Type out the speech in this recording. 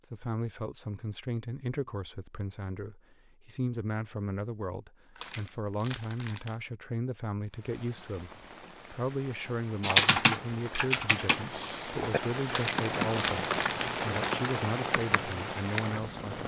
The family felt some constraint in intercourse with Prince Andrew. He seemed a man from another world, and for a long time Natasha trained the family to get used to him, proudly assuring them all that when he appeared to be different, it was really just like all of them, and that she was not afraid of him and no one else was.